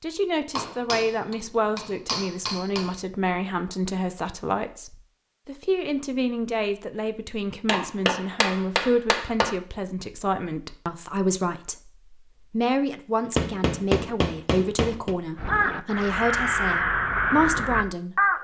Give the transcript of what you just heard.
Did you notice the way that Miss Wells looked at me this morning, muttered Mary Hampton to her satellites. The few intervening days that lay between commencement and home were filled with plenty of pleasant excitement. I was right. Mary at once began to make her way over to the corner, and I heard her say, "Master Brandon,